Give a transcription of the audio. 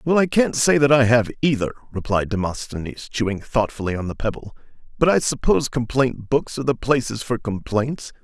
"Well, I can't say that I have either," replied Demosthenes, chewing thoughtfully on the pebble. "But I suppose complaint books are the places for complaints.